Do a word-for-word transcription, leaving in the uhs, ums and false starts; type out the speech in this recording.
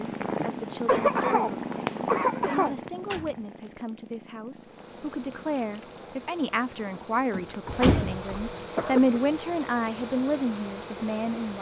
as the children told us. Not a single witness has come to this house who could declare, if any after inquiry took place in England, that Midwinter and I had been living here as man and wife.